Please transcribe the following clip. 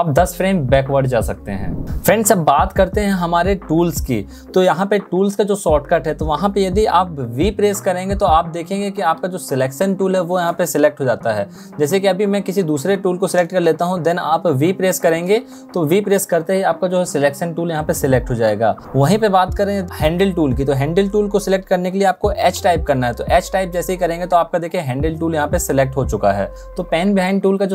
अब 10 frame backward जा सकते हैं। फ्रेंड्स, अब बात करते हैं हमारे टूल्स की। तो यहाँ पे टूल्स का जो शॉर्टकट है, तो वहाँ पे यदि आप V प्रेस करेंगे तो आप देखेंगे कि आपका जो सिलेक्शन टूल है वो यहाँ पे सिलेक्ट हो जाता है। जैसे कि अभी मैं किसी दूसरे टूल को सिलेक्ट कर लेता हूँ, देन आप V प्रेस करेंगे तो V प्रेस करते ही आपका जो है सिलेक्शन टूल यहाँ पे सिलेक्ट हो जाएगा। वहीं पे बात करें हैंडल टूल की, तो हैंडल टूल को सिलेक्ट करने के लिए आपको H टाइप करना है। तो H टाइप जैसे ही करेंगे तो आपका देखिए हैंडल टूल यहाँ पे सिलेक्ट हो चुका है। तो पेन बिहाइंड टूल का